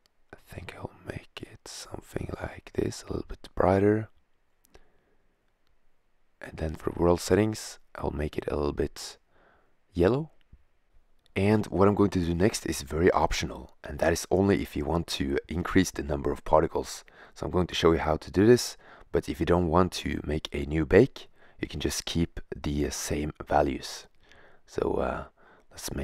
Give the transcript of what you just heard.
I think I'll make it something like this, a little bit brighter. And then for world settings, I'll make it a little bit yellow. And what I'm going to do next is very optional, and that is only if you want to increase the number of particles. So I'm going to show you how to do this, but if you don't want to make a new bake, you can just keep the same values. So let's make